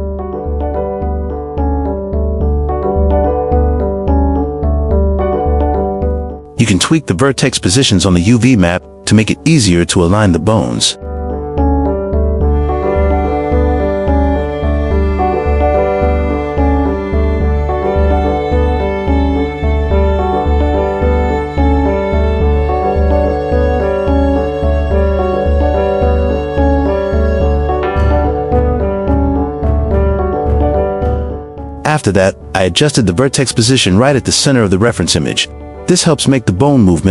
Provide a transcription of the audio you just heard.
You can tweak the vertex positions on the UV map to make it easier to align the bones. After that, I adjusted the vertex position right at the center of the reference image. This helps make the bone movement